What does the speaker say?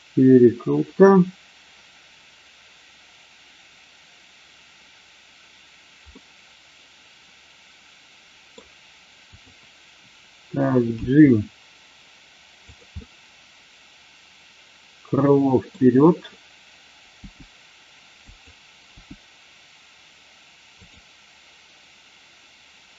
перекрутка. Так, G. Крыло вперед.